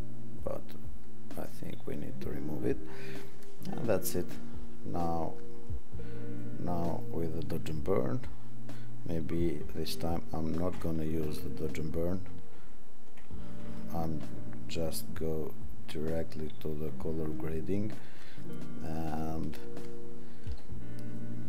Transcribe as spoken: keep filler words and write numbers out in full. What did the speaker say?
but I think we need to remove it, and that's it. Now now with the dodge and burn, maybe this time I'm not gonna use the dodge and burn, I'm just go directly to the color grading, and